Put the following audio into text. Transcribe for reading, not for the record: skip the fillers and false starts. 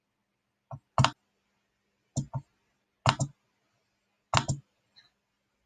(no speech)